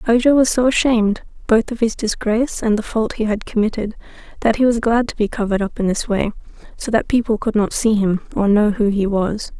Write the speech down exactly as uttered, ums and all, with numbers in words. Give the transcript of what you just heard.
Ojo was so ashamed, both of his disgrace and the fault he had committed, that he was glad to be covered up in this way, so that people could not see him or know who he was.